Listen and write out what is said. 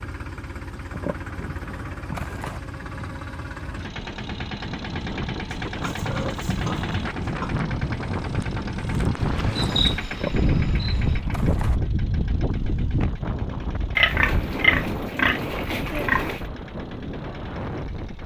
(no speech)